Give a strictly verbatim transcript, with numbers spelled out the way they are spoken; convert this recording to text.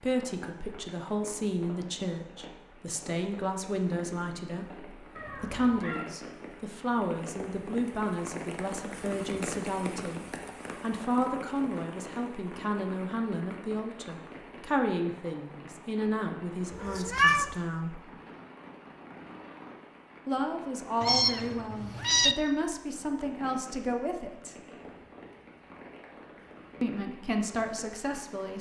Gertie could picture the whole scene in the church, the stained glass windows lighted up, the candles, the flowers and the blue banners of the Blessed Virgin's sodality, and Father Conroy was helping Canon O'Hanlon at the altar, carrying things in and out with his eyes cast down. Love is all very well, but there must be something else to go with it. Treatment can start successfully